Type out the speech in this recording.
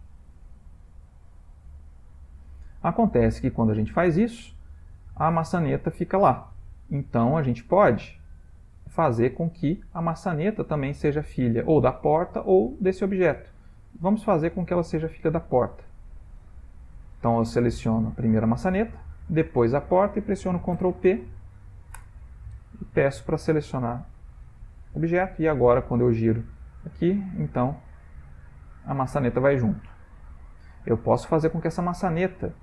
Acontece que quando a gente faz isso, a maçaneta fica lá. Então a gente pode fazer com que a maçaneta também seja filha ou da porta ou desse objeto. Vamos fazer com que ela seja filha da porta. Então eu seleciono a primeira maçaneta, depois a porta e pressiono Ctrl P e peço para selecionar o objeto. E agora quando eu giro aqui, então a maçaneta vai junto. Eu posso fazer com que essa maçaneta